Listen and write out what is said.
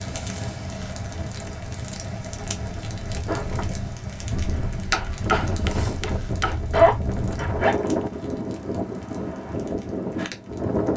(no speech)